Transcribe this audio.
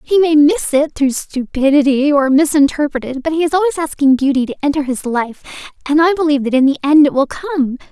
He may miss it through stupidity or misinterpret it, but he is always asking beauty to enter his life, and I believe that in the end it will come,